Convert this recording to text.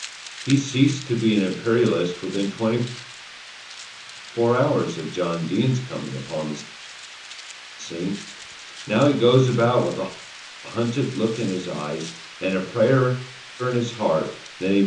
He ceased to be an imperialist within 24 hours of John Dean's coming upon the scene. Now he goes about with a hunted look in his eyes and a prayer in his heart. Then he